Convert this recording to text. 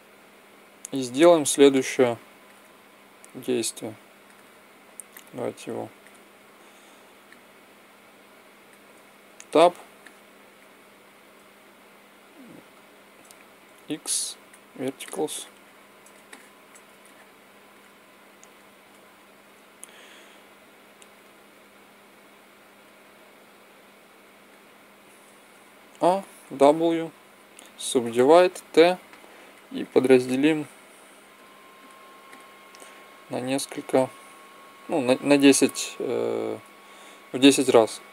И сделаем следующее действие. Давайте его. Tab. X. Verticals. A, W, subdivide, T и подразделим на несколько, ну, на 10, в 10 раз.